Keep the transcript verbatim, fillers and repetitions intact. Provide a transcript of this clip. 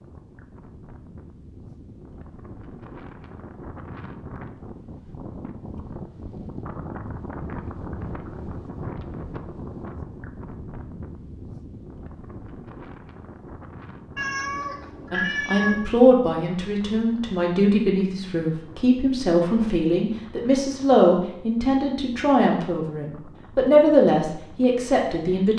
I am implored by him to return to my duty beneath his roof, keep himself from feeling that Missus Lowe intended to triumph over him. But nevertheless he accepted the invitation.